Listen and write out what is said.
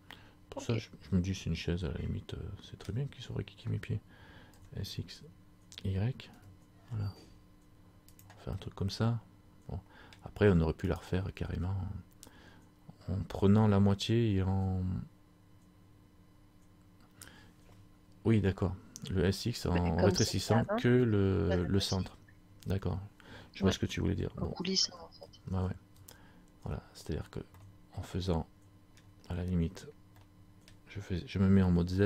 Pour ça, je me dis c'est une chaise, à la limite, c'est très bien qu'ils sauraient kicker mes pieds. SX, Y, voilà. On va faire un truc comme ça. Bon. Après, on aurait pu la refaire carrément en prenant la moitié et en... Oui, d'accord. Le SX en rétrécissant que le centre. D'accord. Je vois ce que tu voulais dire. Bon. Coulisse, en fait. Bah ouais. Voilà, c'est-à-dire que en faisant, à la limite, je me mets en mode Z.